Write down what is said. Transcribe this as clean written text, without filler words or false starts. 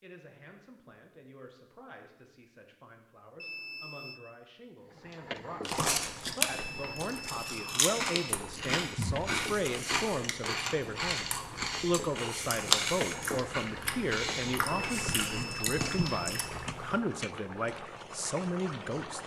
It is a handsome plant, and you are surprised to see such fine flowers among dry shingles, sand, and rocks. But the horned poppy is well able to stand the salt spray and storms of its favorite home. Look over the side of a boat or from the pier, and you often see them drifting by, hundreds of them, like so many ghosts.